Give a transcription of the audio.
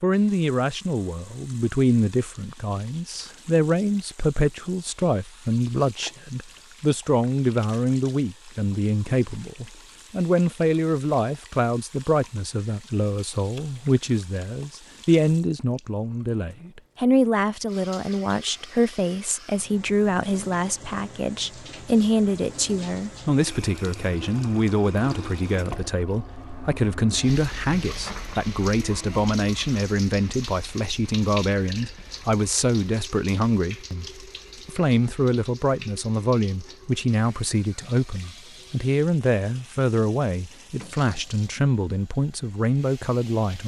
For in the irrational world, between the different kinds, there reigns perpetual strife and bloodshed, the strong devouring the weak and the incapable, and when failure of life clouds the brightness of that lower soul, which is theirs, the end is not long delayed. Henry laughed a little and watched her face as he drew out his last package and handed it to her. On this particular occasion, with or without a pretty girl at the table, I could have consumed a haggis, that greatest abomination ever invented by flesh-eating barbarians. I was so desperately hungry. Flame threw a little brightness on the volume, which he now proceeded to open, and here and there, further away, it flashed and trembled in points of rainbow-coloured light